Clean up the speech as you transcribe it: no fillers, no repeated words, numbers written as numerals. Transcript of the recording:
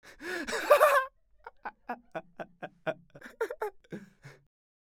(no speech)